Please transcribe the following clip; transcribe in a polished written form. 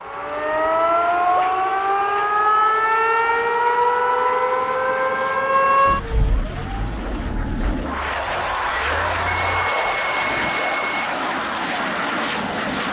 (no speech)